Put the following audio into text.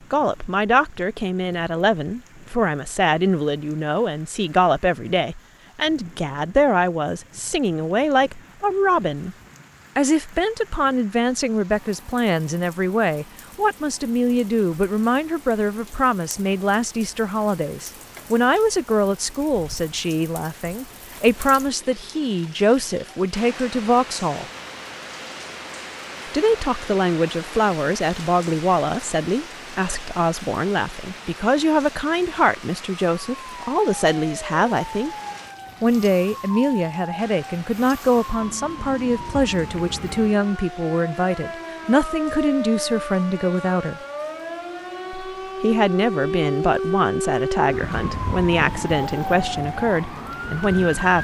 Gollop, my doctor, came in at 11, for I'm a sad invalid, you know, and see Gollop every day, and gad, there I was, singing away like a robin. As if bent upon advancing Rebecca's plans in every way, what must Amelia do but remind her brother of a promise made last Easter holidays? "When I was a girl at school," said she, laughing, "a promise that he, Joseph, would take her to Vauxhall." "Do they talk the language of flowers at Boggley Wollah, Sedley?" asked Osborne, laughing. "Because you have a kind heart, Mr. Joseph. All the Sedleys have, I think." One day Amelia had a headache and could not go upon some party of pleasure to which the two young people were invited. Nothing could induce her friend to go without her. He had never been but once at a tiger hunt, when the accident in question occurred, and when he was half